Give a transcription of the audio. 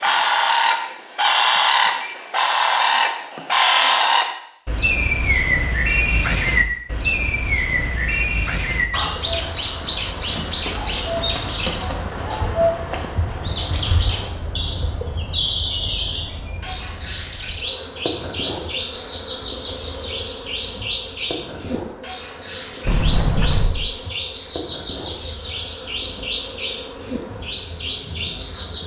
(no speech)